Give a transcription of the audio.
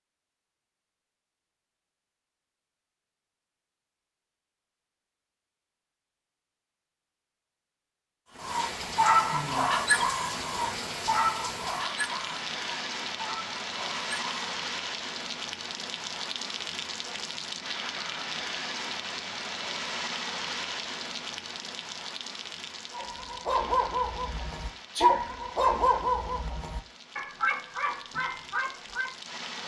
(no speech)